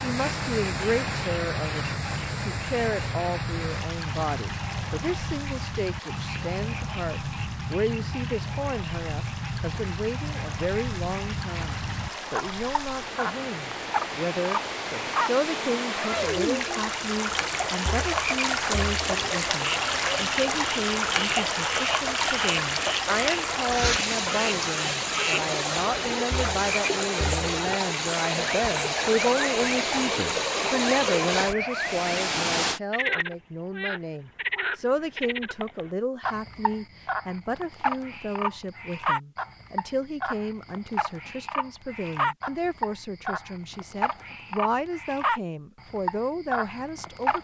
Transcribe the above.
You must be in great terror of it, to tear it all through your own body. For this single stake which stands apart, where you see this horn hung up, has been waiting a very long time, but we know not for whom, whether for... So the king took a little cockney and but a few slaves that with him, until he came into sufficient Sedan. I am called Nabonidus, but I am not remembered by that name in any land where I have been, save only in this region, for never when I was a squire did I tell or make known my name. So the king took a little hackney and but a few fellowship with him, until he came unto Sir Tristram's pavilion. And therefore, Sir Tristram, she said, why dost thou came? For though thou hadst overcome